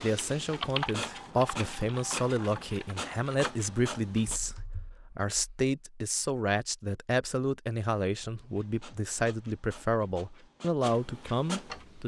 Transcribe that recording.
The essential content of the famous soliloquy in Hamlet is briefly this: our state is so wretched that absolute annihilation would be decidedly preferable. Allowed to come to